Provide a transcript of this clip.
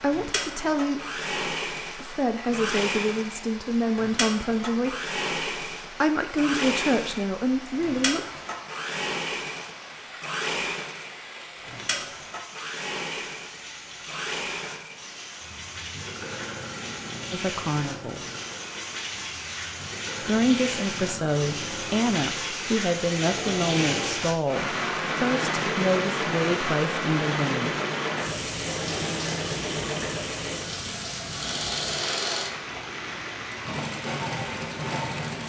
I wanted to tell you... Fred hesitated an instant and then went on plungingly. I might go into a church now and really look... It's a carnival. During this episode, Anna, who had been left alone at the stall, first noticed Willie Price in the room.